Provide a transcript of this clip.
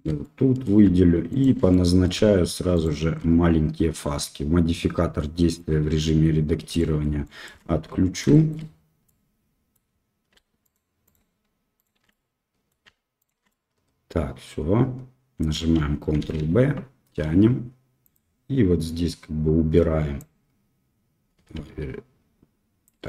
Тут выделю и поназначаю сразу же маленькие фаски. Модификатор действия в режиме редактирования отключу. Так, все. Нажимаем Ctrl-B, тянем. И вот здесь как бы убираем.